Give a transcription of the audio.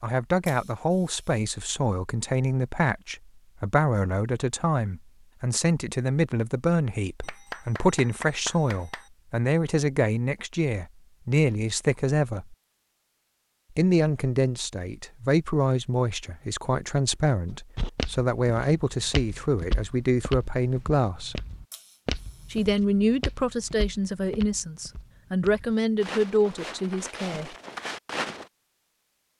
I have dug out the whole space of soil containing the patch, a barrow load at a time, and sent it to the middle of the burn heap, and put in fresh soil, and there it is again next year, nearly as thick as ever. In the uncondensed state, vaporized moisture is quite transparent, so that we are able to see through it as we do through a pane of glass. She then renewed the protestations of her innocence, and recommended her daughter to his care.